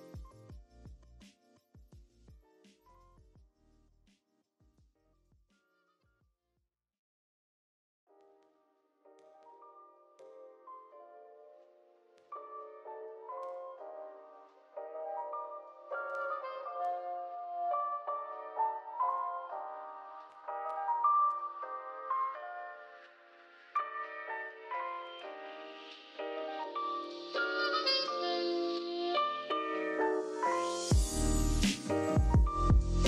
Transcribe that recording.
(no speech)